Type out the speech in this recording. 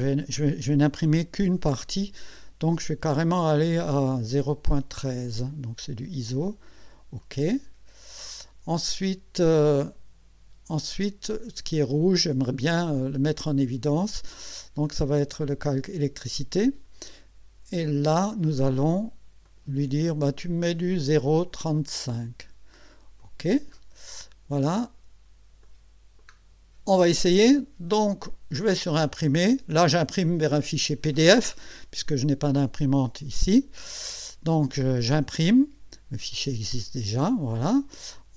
Je vais n'imprimer qu'une partie, donc je vais carrément aller à 0.13, donc c'est du ISO. OK. Ensuite, ce qui est rouge, j'aimerais bien le mettre en évidence, donc ça va être le calque électricité. Et là, nous allons lui dire, bah, tu mets du 0.35. OK. Voilà. On va essayer. Donc, je vais sur imprimer. Là, j'imprime vers un fichier PDF, puisque je n'ai pas d'imprimante ici. Donc, j'imprime. Le fichier existe déjà. Voilà.